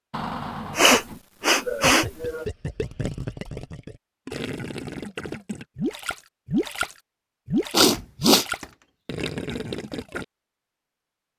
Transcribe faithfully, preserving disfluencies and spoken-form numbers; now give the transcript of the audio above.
(no speech)